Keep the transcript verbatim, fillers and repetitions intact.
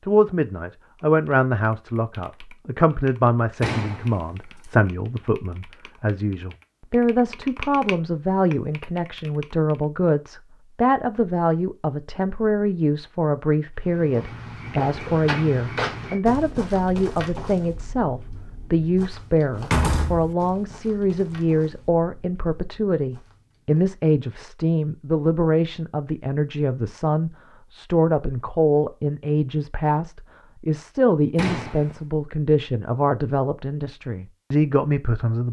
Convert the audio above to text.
Towards midnight I went round the house to lock up, accompanied by my second-in-command, Samuel the footman, as usual. There are thus two problems of value in connection with durable goods. That of the value of a temporary use for a brief period, as for a year, and that of the value of the thing itself, the use bearer, for a long series of years or in perpetuity. In this age of steam, the liberation of the energy of the sun, stored up in coal in ages past, is still the indispensable condition of our developed industry. He got me put under the